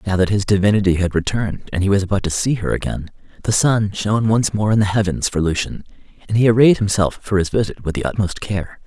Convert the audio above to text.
Now that his divinity had returned and he was about to see her again, the sun shone once more in the heavens for Lucian, and he arrayed himself for his visit with the utmost care.